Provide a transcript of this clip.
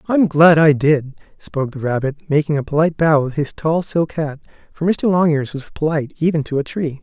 "I'm glad I did," spoke the rabbit, making a polite bow with his tall silk hat, for Mr. Longears was polite even to a tree.